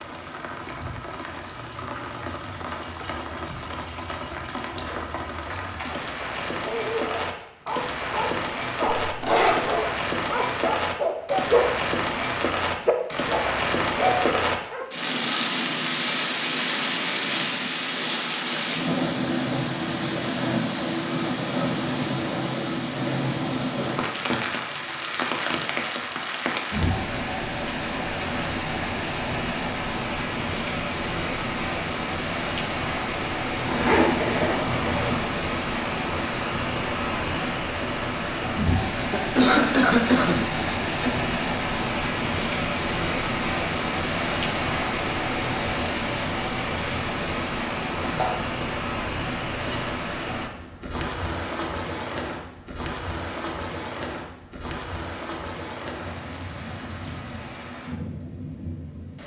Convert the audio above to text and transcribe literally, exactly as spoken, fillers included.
(no speech)